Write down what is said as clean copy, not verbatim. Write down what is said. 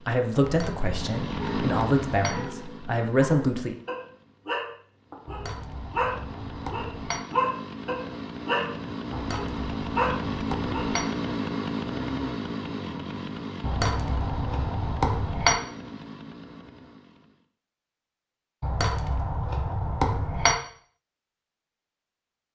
I have looked at the question in all its bearings. I have resolutely